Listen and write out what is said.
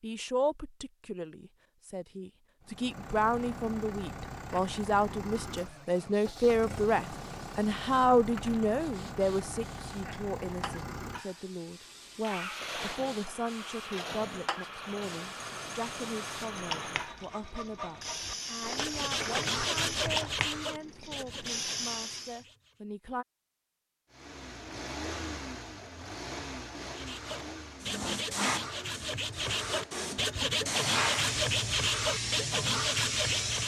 "Be sure particularly," said he, "to keep Brownie from the wheat. While she's out of mischief, there's no fear of the rest." "And how did you know there were 6, you poor innocent?" said the Lord. "Well, before the sun shook his doublet next morning, Jack and his comrades were up and about." "And you have £1.13 and 4pence, master." When he climbed